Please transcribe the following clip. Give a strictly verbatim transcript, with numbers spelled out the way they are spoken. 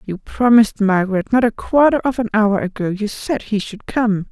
You promised Margaret not a quarter of an hour ago. You said he should come.